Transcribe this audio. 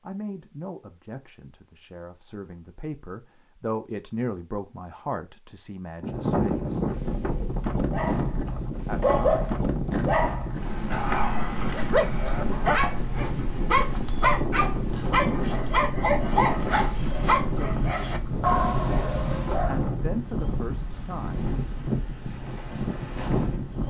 I made no objection to the sheriff serving the paper, though it nearly broke my heart to see Madge's face. And then for the first time,